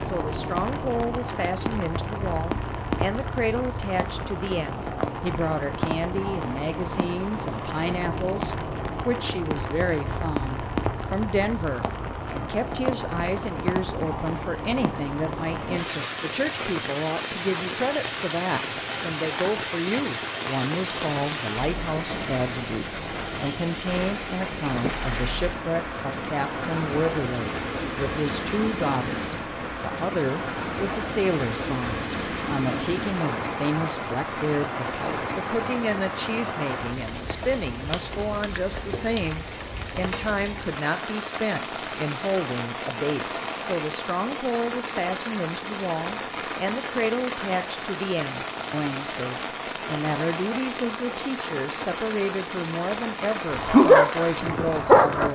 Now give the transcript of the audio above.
So the strong pole was fastened into the wall, and the cradle attached to the end. He brought her candy and magazines and pineapples, of which she was very fond, from Denver, and kept his eyes and ears open for anything that might interest. The church people ought to give you credit for that when they go for you. One was called The Lighthouse Tragedy, and contained an account of the shipwreck of Captain Worthilake with his 2 daughters. The other was a sailor's song on the taking of the famous Blackbeard Hotel. The cooking and the cheese making and the spinning must go on just the same, and time could not be spent in holding a bake. So the strong pole was fastened into the wall, and the cradle attached to the end. Glances, and that her duties as a teacher separated her more than ever from the boys and girls of the world.